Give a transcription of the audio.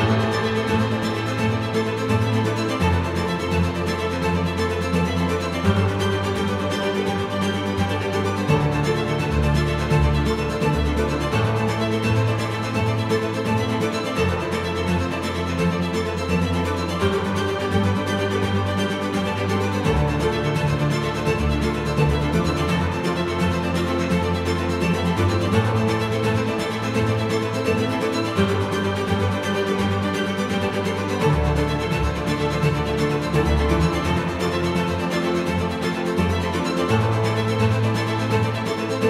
(no speech)